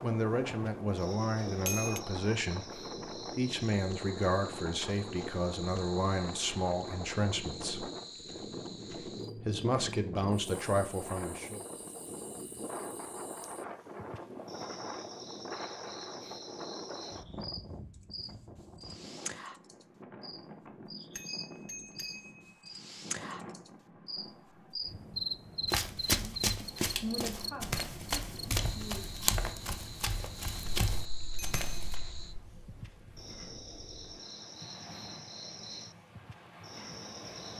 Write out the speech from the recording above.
When the regiment was aligned in another position, each man's regard for his safety caused another line of small entrenchments. His musket bounced a trifle from his shoulder.